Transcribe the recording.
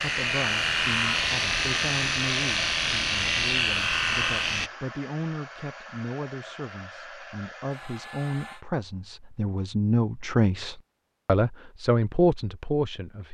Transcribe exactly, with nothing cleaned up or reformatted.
Up above, beaming off, they found Marie, who in a way was the butler. But the owner kept no other servants, and of his own presence there was no trace. So important a portion of